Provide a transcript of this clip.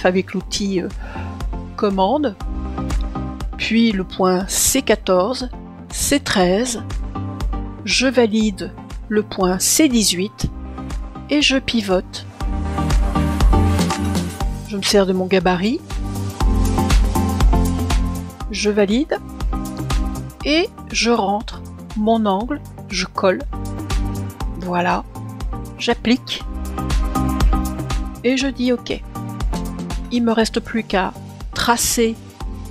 avec l'outil commande, puis le point C14, C13, je valide le point C18 et je pivote. Je me sers de mon gabarit, je valide et je rentre mon angle, je colle, voilà, j'applique et je dis OK. Il ne me reste plus qu'à tracer